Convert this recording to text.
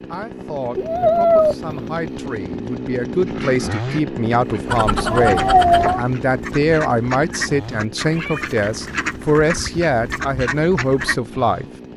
I thought the top of some high tree would be a good place to keep me out of harm's way, and that there I might sit and think of death, for as yet I had no hopes of life.